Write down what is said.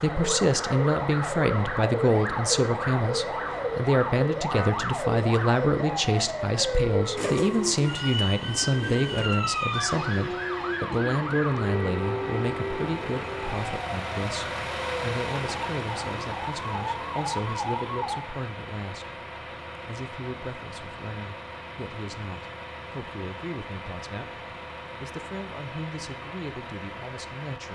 They persist in not being frightened by the gold and silver camels, and they are banded together to defy the elaborately chased ice pails. They even seem to unite in some vague utterance of the sentiment that the landlord and landlady will make a pretty good profit out of this, and they almost carry themselves like customers. Also, his livid lips are parted at last, as if he were breathless with writing, yet he is not. Hope you will agree with me, Potsnap. Is the friend on whom this agreeable duty almost naturally